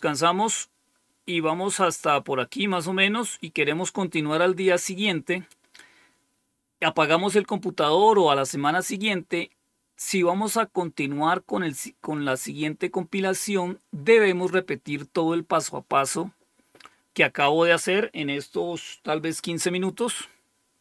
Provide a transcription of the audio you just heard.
cansamos y vamos hasta por aquí más o menos y queremos continuar al día siguiente, apagamos el computador o a la semana siguiente, si vamos a continuar con la siguiente compilación, debemos repetir todo el paso a paso que acabo de hacer en estos tal vez 15 minutos.